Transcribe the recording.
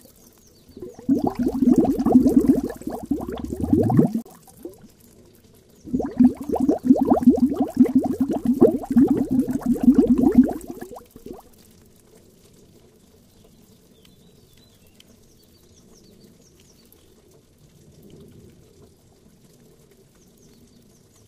(no speech)